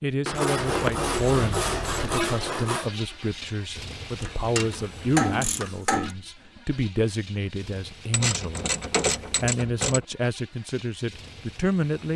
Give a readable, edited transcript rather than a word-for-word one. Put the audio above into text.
It is, however, quite foreign to the custom of the scriptures for the powers of irrational things to be designated as angels, and inasmuch as it considers it determinately